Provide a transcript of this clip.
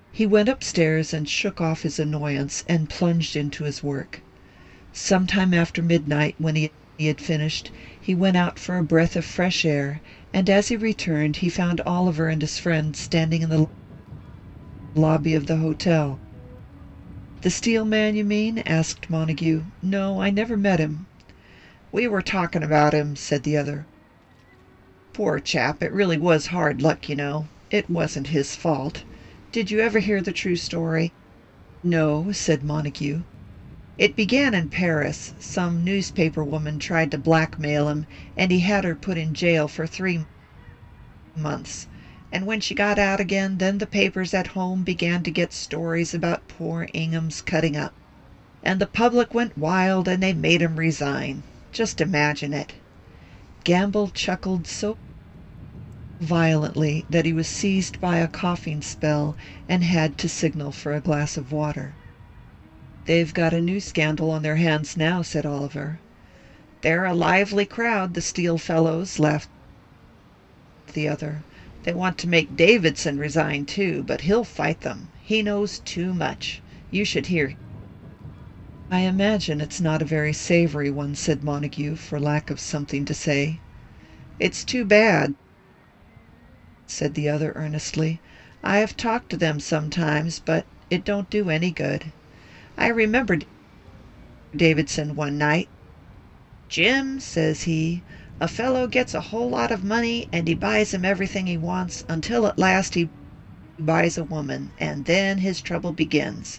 He went upstairs and shook off his annoyance, and plunged into his work. Some time after midnight, when he had finished, he went out for a breath of fresh air, and as he returned he found Oliver and his friend standing in the lobby of the hotel. "The Steel man, you mean?" asked Montague. "No, I never met him." "We were talking about him," said the other. "Poor chap, it really was hard luck, you know. It wasn't his fault. Did you ever hear the true story?" "No," said Montague. "It began in Paris. Some newspaper woman tried to blackmail him, and he had her put in jail for 3 months. And when she got out again, then the papers at home began to get stories about poor Ingham's cutting up. And the public went wild, and they made him resign. Just imagine it." Gamble chuckled so violently that he was seized by a coughing spell and had to signal for a glass of water. "They've got a new scandal on their hands now," said Oliver. "They're a lively crowd, the Steel fellows," laughed the other. "They want to make Davidson resign too, but he'll fight them. He knows too much. You should hear." "I imagine it's not a very savoury one," said Montague, for lack of something to say. "It's too bad," said the other earnestly. "I have talked to them sometimes, but it don't do any good. I remember Davidson one night. 'Jim,' says he, 'a fellow gets a whole lot of money, and he buys him everything he wants, until at last he buys a woman, and then his trouble begins.